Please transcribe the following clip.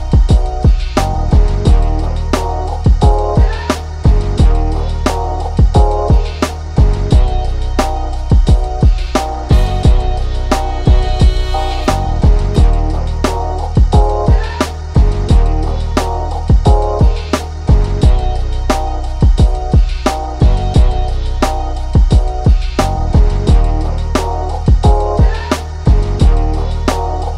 (no speech)